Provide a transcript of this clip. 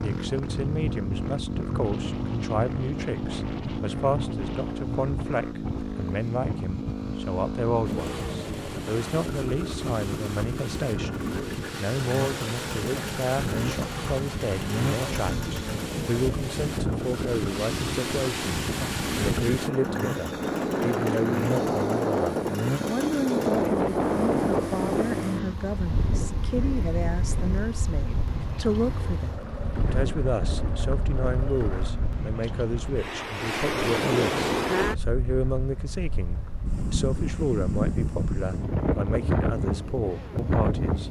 The exhibiting mediums must, of course, contrive new tricks, as fast as Dr. Von Vleck and men like him show up their old ones. But there is not the least sign of a manifestation, no more than that the rich man and shot souls dead in their tracks, who will consent to forego the right of separation and agree to live together, even though we not know one another. Wondering what had become of her father and her governess, Kitty had asked the nursemaid to look for them. But as with us, self-denying rulers may make others rich and be popular at the risk. So here among the Kosekin, a selfish ruler might be popular by making others poor, or parties.